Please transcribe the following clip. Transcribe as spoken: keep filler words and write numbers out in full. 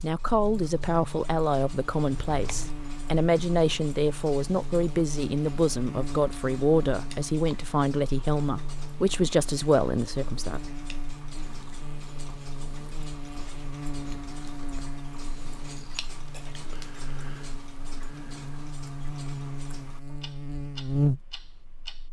Now cold is a powerful ally of the commonplace, and imagination therefore was not very busy in the bosom of Godfrey Wardour as he went to find Letty Helmer, which was just as well in the circumstance.